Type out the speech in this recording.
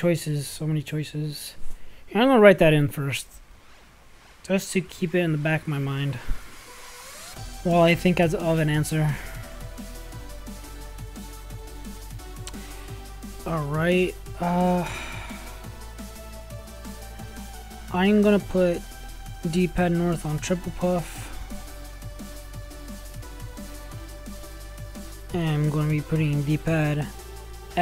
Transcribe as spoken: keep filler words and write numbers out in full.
choices, so many choices. I'm gonna write that in first, just to keep it in the back of my mind while I think of an answer. Alright, uh, I'm gonna put D-pad north on triple puff. And I'm gonna be putting D-pad